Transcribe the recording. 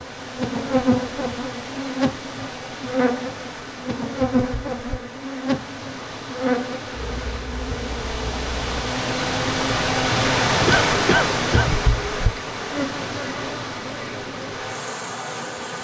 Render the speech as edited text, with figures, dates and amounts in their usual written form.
(no speech)